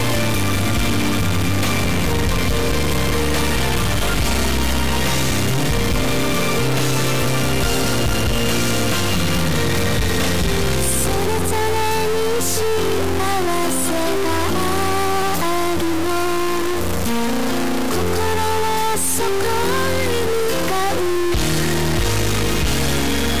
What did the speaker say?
(no speech)